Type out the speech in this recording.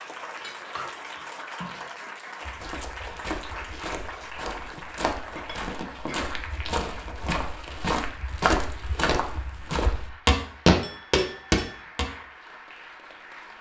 (no speech)